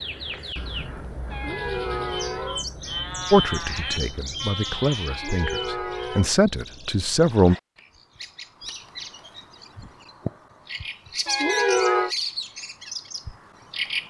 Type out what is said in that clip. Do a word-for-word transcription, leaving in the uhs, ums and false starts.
Portrait to be taken by the cleverest thinkers and sent it to several